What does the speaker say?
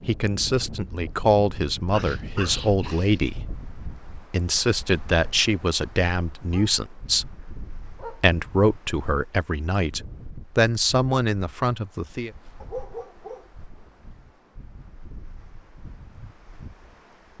He consistently called his mother his old lady, insisted that she was a damned nuisance, and wrote to her every night. Then someone in the front of the theater